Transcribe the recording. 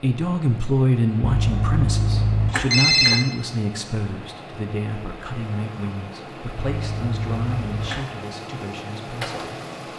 A dog employed in watching premises should not be needlessly exposed to the damp or cutting night winds, but placed in as dry and shelterless situations as possible.